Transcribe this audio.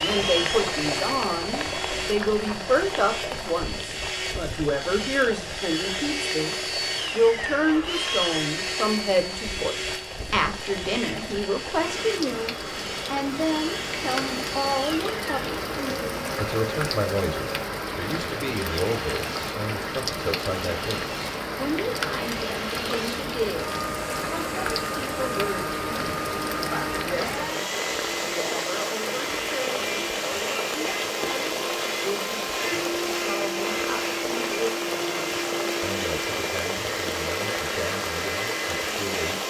When they put these on, they will be burnt up at once. But whoever hears and repeats this will turn to stone from head to foot. After dinner, he will question you, and then tell him all your troubles. And to return to my wager, there used to be in the old days some trumpets outside that gate. When the time came to dig, some people were after this.